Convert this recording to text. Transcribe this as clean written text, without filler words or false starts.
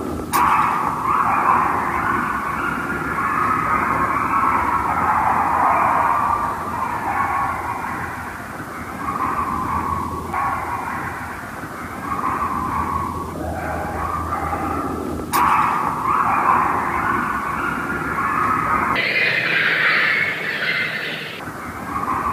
(no speech)